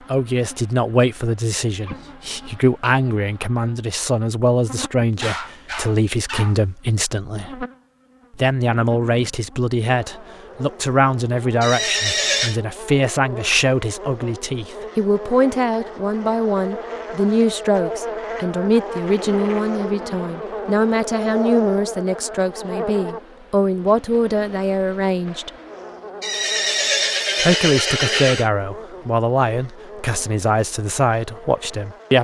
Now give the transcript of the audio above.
Augeas did not wait for the decision. He grew angry and commanded his son as well as the stranger to leave his kingdom instantly. Then the animal raised his bloody head, looked around in every direction, and in a fierce anger showed his ugly teeth. He will point out, one by one, the new strokes, and omit the original one every time, no matter how numerous the next strokes may be, or in what order they are arranged. Hercules took a third arrow, while the lion, casting his eyes to the side, watched him.